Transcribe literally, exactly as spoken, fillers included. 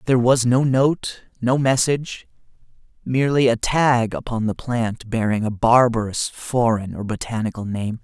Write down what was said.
There was no note, no message, merely a tag upon the plant bearing a barbarous foreign or botanical name.